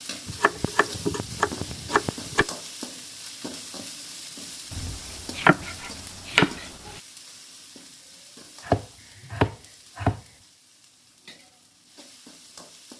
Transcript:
(no speech)